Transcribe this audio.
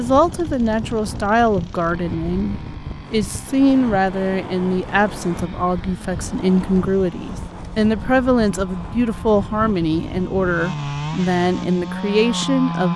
The result of the natural style of gardening is seen rather in the absence of all defects and incongruities, and the prevalence of a beautiful harmony and order than in the creation of